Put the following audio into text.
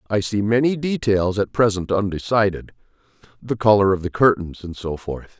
I see many details at present undecided, the color of the curtains and so forth.